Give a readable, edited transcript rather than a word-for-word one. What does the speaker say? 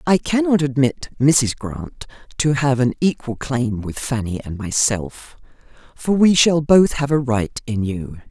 I cannot admit Mrs. Grant to have an equal claim with Fanny and myself, for we shall both have a right in you.